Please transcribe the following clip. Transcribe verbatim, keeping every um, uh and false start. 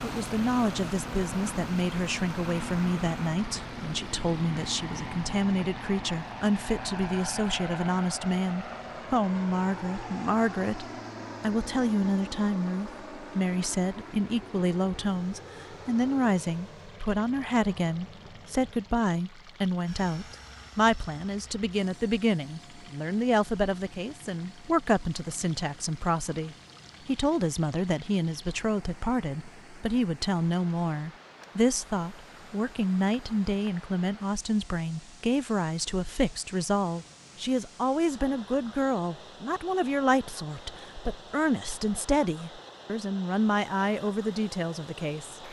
It was the knowledge of this business that made her shrink away from me that night, when she told me that she was a contaminated creature, unfit to be the associate of an honest man. Oh, Margaret, Margaret. I will tell you another time, Ruth, Mary said in equally low tones, and then rising, put on her hat again, said goodbye, and went out. My plan is to begin at the beginning, learn the alphabet of the case, and work up into the syntax and prosody. He told his mother that he and his betrothed had parted, but he would tell no more. This thought, working night and day in Clement Austin's brain, gave rise to a fixed resolve. She has always been a good girl, not one of your light sort, but earnest and steady. And run my eye over the details of the case.